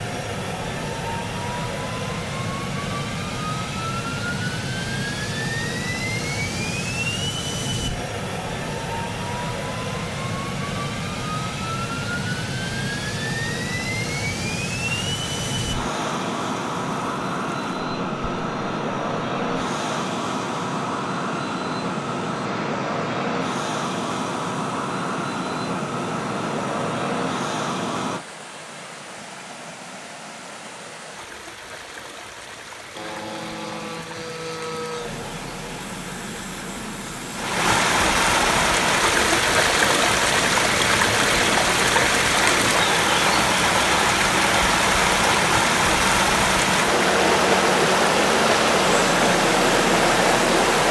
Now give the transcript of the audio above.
(no speech)